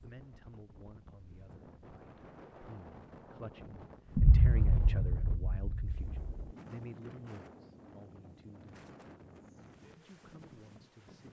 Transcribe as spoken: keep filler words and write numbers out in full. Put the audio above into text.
The men tumbled one upon the other in the fight, pulling, clutching, and tearing at each other in a wild confusion. They made little noise, all being too busy. "Did you come at once to the city?"